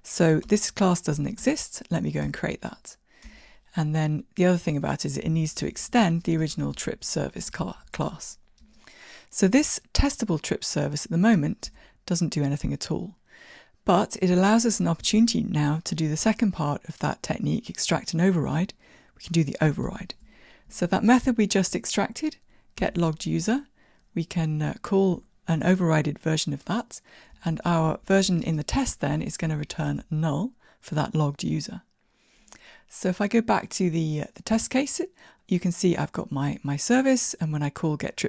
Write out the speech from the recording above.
So this class doesn't exist. Let me go and create that. And then the other thing about it is it needs to extend the original trip service class. So this testable trip service at the moment doesn't do anything at all. But it allows us an opportunity now to do the second part of that technique, extract and override. We can do the override. So that method we just extracted, getLoggedUser, we can call an overrided version of that, and our version in the test then is going to return null for that logged user. So if I go back to the test case, you can see I've got my service, and when I call getTripService,